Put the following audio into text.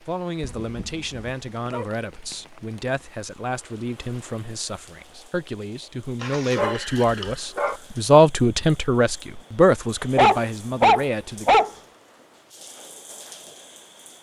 Following is the lamentation of Antigone over Oedipus, when death has at last relieved him from his sufferings. Hercules, to whom no labor was too arduous, resolved to attempt her rescue. Birth was committed by his mother Rhea to the